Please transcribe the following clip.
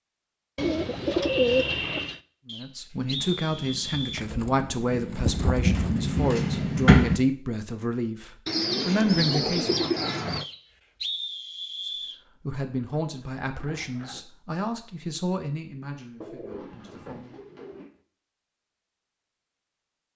Minutes when he took out his handkerchief and wiped away the perspiration from his forehead, drawing a deep breath of relief, remembering the case of who had been haunted by apparitions. I asked if he saw any imaginary figure into the phone.